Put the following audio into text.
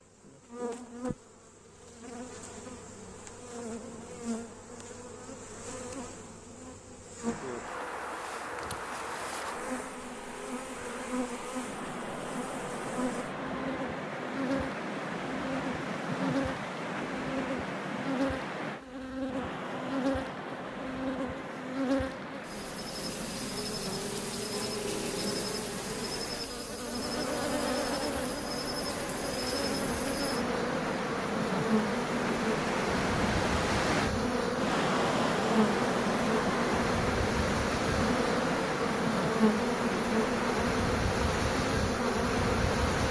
(no speech)